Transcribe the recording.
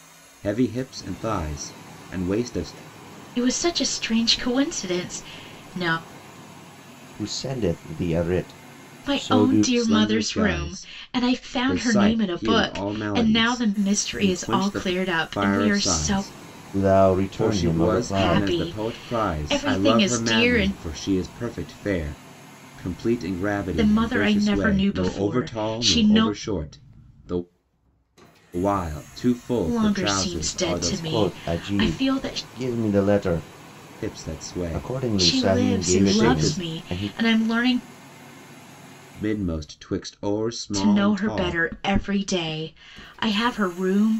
heavy hips and thighs, and waist of... It was such a strange coincidence. Now, who sendeth thee a writ? My own dear mother's room, and I found her name in a book, and now the mystery is all cleared up, and we are so... Thou return him happy. As the poet cries, everything is dear and... For she is perfect fair, complete in gravity. The mother I never knew before. Over tall, she over short. The while too full longer seems dead to me. I feel that give me the letter. Hips that sway. Accordingly, she lives and loves me, and I'm learning midmost twixt oars small to know her better every day. I have her room,